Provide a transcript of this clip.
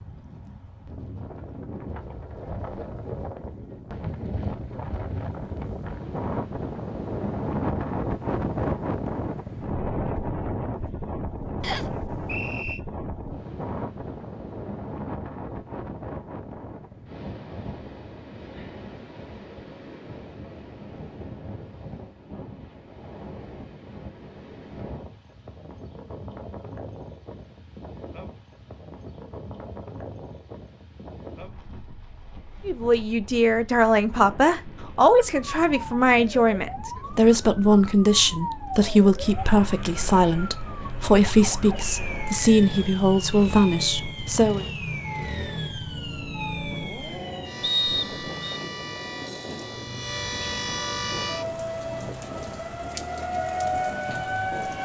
You dear, darling Papa, always contriving for my enjoyment. There is but one condition, that he will keep perfectly silent, for if he speaks, the scene he beholds will vanish. So...